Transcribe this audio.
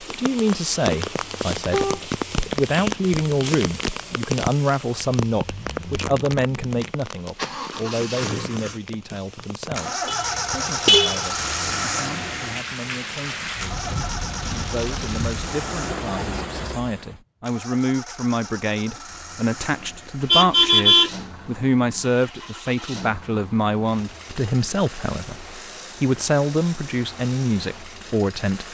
"Do you mean to say," I said, "that without leaving your room you can unravel some knot which other men can make nothing of, although they have seen every detail for themselves? Presently, however, you found that you had many acquaintances, and those in the most different classes of society." I was removed from my brigade and attached to the Berkshires, with whom I served at the fatal battle of Maiwand. To himself, however, he would seldom produce any music or attempt